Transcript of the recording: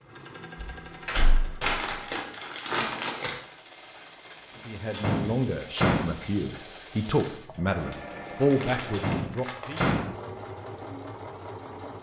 He had no longer Shakma feared. He took Madeline, fall backwards and drop deep.